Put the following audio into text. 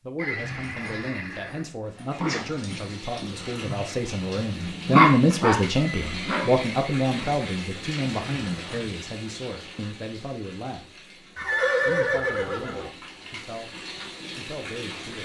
The order has come from Berlin, that henceforth nothing but German shall be taught in the schools of Alsace and Lorraine. Down in the midst was the champion, walking up and down proudly with 2 men behind him to carry his heavy sword, that he thought he would laugh. Then he fell to the window. He fell very clear.